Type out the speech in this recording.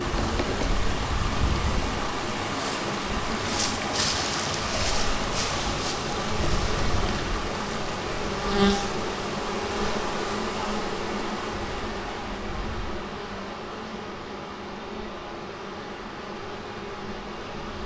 (no speech)